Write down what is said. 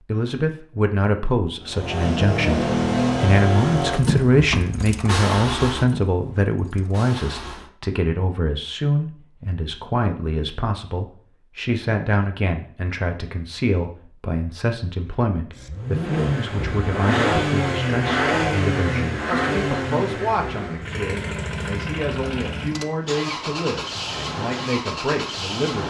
Elizabeth would not oppose such an injunction, and at a moment's consideration making her also sensible that it would be wisest to get it over as soon and as quietly as possible, she sat down again and tried to conceal, by incessant employment, the feelings which were divided between distress and aversion. Must keep a close watch on the kid, as he has only a few more days to live, and might make a break for liberty